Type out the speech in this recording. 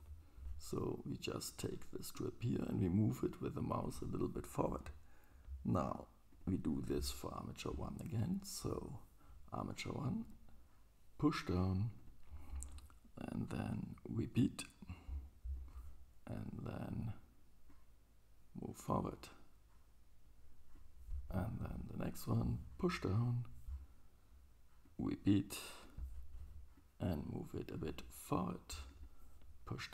So we just take the strip here and we move it with the mouse a little bit forward. Now we do this for armature 1 again. So armature 1, push down, and then repeat, and then move forward. And then the next one, push down, repeat, and move it a bit forward. Push